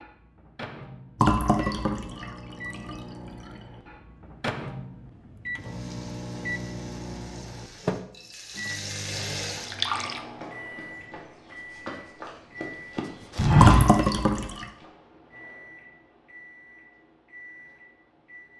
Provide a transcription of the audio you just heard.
(no speech)